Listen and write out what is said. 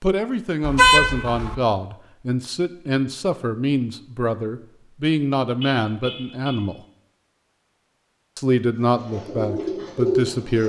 Put everything unpleasant on God, and sit and suffer means, brother, being not a man, but an animal. Wesley did not look back, but disappeared.